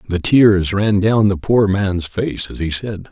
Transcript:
The tears ran down the poor man's face as he said,